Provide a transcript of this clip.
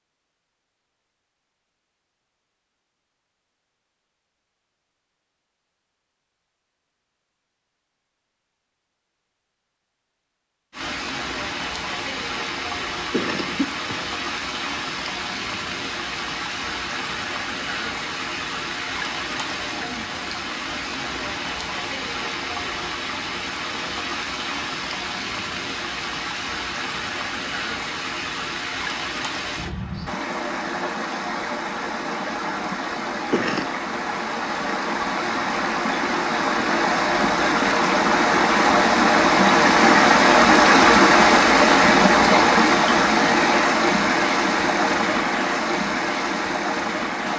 (no speech)